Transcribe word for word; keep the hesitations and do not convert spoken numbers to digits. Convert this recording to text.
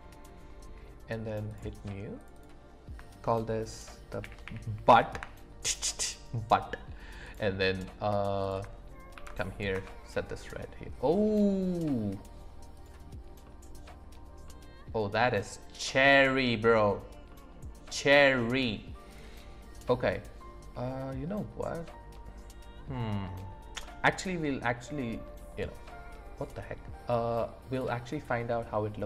and then hit new. Call this the but but and then uh, come here, set this red here. Oh, oh, that is cherry, bro. Cherry. Okay. Uh, you know what? Hmm. Actually, we'll actually, you know, what the heck? Uh, we'll actually find out how it looks.